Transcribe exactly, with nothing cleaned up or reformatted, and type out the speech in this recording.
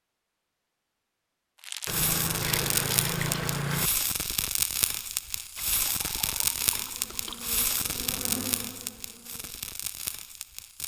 (no speech)